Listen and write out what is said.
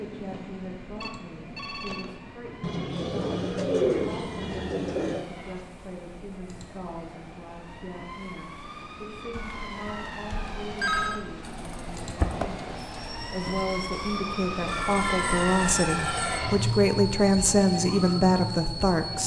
Jackie that brought me, he was pregnant. Breastplate of human skulls and black gel hair, which seems to mark all the as well as to indicate that awful ferocity, which greatly transcends even that of the Tharks.